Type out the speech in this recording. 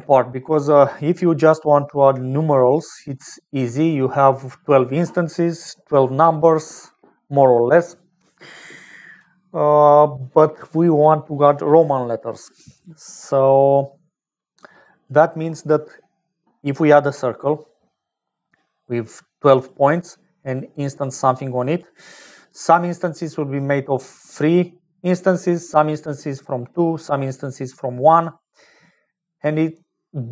part, because if you just want to add numerals, it's easy. You have 12 instances, 12 numbers, more or less. But we want to add Roman letters. So that means that if we add a circle with 12 points and instance something on it, some instances will be made of 3 instances, some instances from 2, some instances from 1, and it